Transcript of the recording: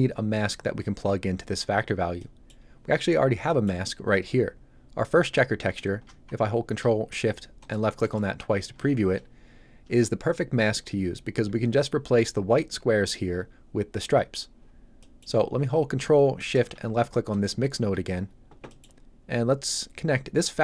need a mask that we can plug into this factor value. We actually already have a mask right here. Our first checker texture, if I hold Control, Shift, and left click on that twice to preview it, is the perfect mask to use because we can just replace the white squares here with the stripes. So let me hold Control, Shift, and left click on this mix node again. And let's connect this